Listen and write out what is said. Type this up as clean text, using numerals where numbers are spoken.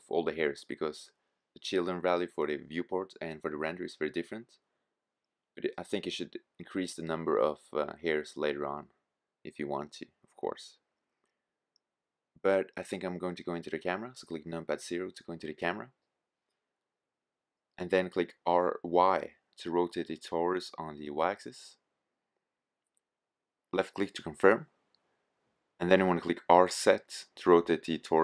all the hairs, because the children value for the viewport and for the render is very different. But I think you should increase the number of hairs later on if you want to, of course. But I think I'm going to go into the camera, so click numpad 0 to go into the camera. And then click RY to rotate the torus on the y-axis. Left click to confirm. And then you want to click RZ to rotate the torus